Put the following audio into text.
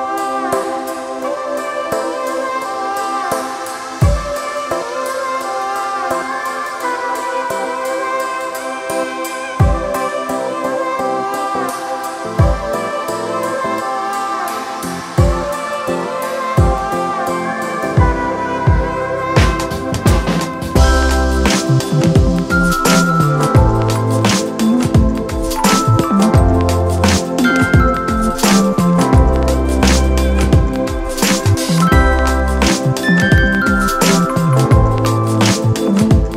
(no speech)